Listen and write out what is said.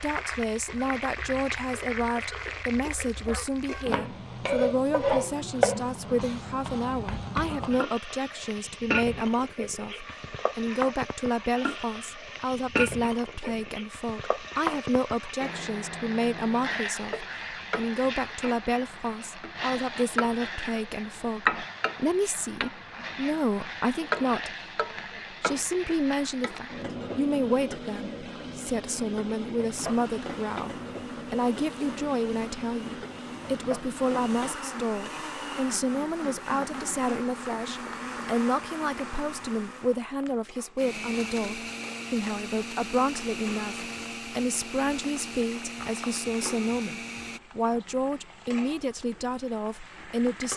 Doubtless, now that George has arrived, the message will soon be here, for the royal procession starts within half an hour. I have no objections to be made a marquis of, and go back to La Belle France, out of this land of plague and fog. I have no objections to be made a marquis of, and go back to La Belle France, out of this land of plague and fog. Let me see. No, I think not. She simply mentioned the fact. You may wait then, said Solomon with a smothered growl, and I give you joy when I tell you. It was before La Masque's door, and Solomon was out of the saddle in the flesh, and knocking like a postman with the handle of his whip on the door. He, however, abruptly enough, and he sprang to his feet as he saw Solomon, while George immediately darted off in a